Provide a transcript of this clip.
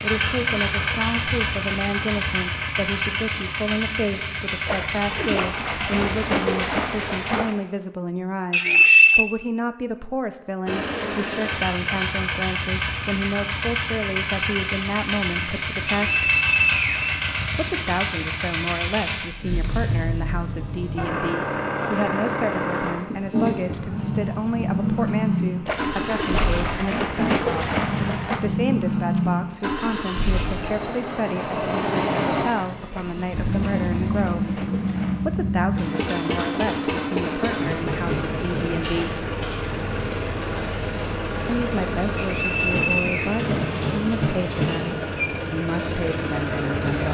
It is taken as a strong proof of a man's innocence that he should look you full in the face with a steadfast gaze when you look at him with suspicion plainly visible in your eyes. But would he not be the poorest villain who shirks that encountering glances when he knows full surely that he is in that moment put to the test? Puts 1,000 to show more or less to the senior partner in the house of D&D, who had no service with him, and his luggage consisted only of a portmanteau, a dressing case, and a dispatch box. The same dispatch box whose contents he had so carefully studied at the University Hotel upon the night of the murder in the Grove. What's 1,000 to show more or less to the senior partner in the house of D&D? Here's my best wishes, dear boy, but you must pay for them. You must pay for them, Benny Bundle.